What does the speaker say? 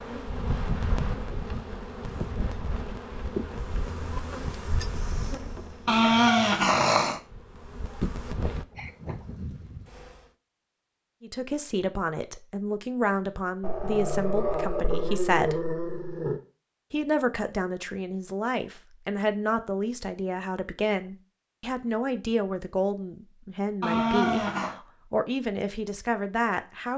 He took his seat upon it, and looking round upon the assembled company, he said, he had never cut down a tree in his life, and had not the least idea how to begin. He had no idea where the Golden Hen might be, or even if he discovered that, how